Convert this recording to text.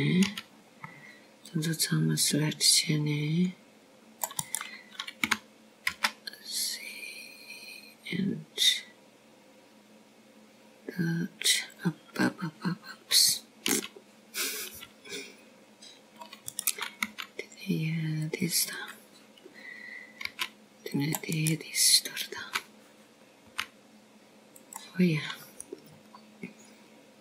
Dann sagen wir Selection and ups. Det står. Det står där. Oh ja.